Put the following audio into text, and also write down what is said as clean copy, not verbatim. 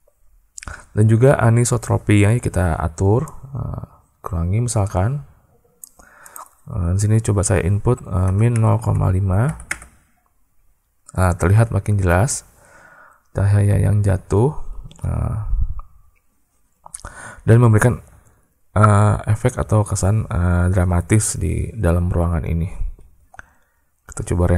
Dan juga anisotropi yang kita atur, kurangi misalkan. Di sini coba saya input min 0,5. Nah, terlihat makin jelas cahaya yang jatuh dan memberikan efek atau kesan dramatis di dalam ruangan ini. Kita coba